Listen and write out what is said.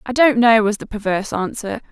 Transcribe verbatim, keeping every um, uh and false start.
I don't know was the perverse answer,